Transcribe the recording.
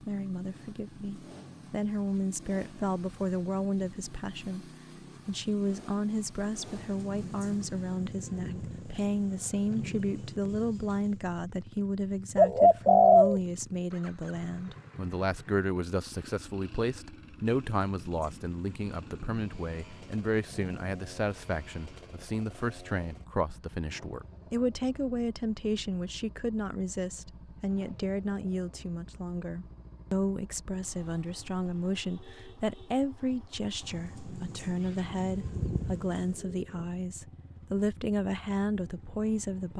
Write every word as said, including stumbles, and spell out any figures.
Mary, Mother, forgive me. Then her woman's spirit fell before the whirlwind of his passion, and she was on his breast with her white arms around his neck, paying the same tribute to the little blind god that he would have exacted from the lowliest maiden of the land. When the last girder was thus successfully placed, no time was lost in linking up the permanent way, and very soon I had the satisfaction of seeing the first train cross the finished work. It would take away a temptation which she could not resist, and yet dared not yield to much longer. So expressive under strong emotion that every gesture, a turn of the head, a glance of the eyes, the lifting of a hand or the poise of the